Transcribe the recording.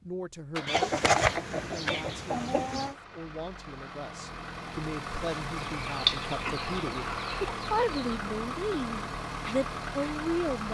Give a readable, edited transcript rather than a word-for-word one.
nor to her mother, or wanting him less. The maid pled in his behalf and kept her feet away. It hardly believed that a real